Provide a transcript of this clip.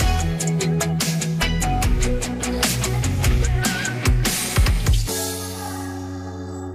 (no speech)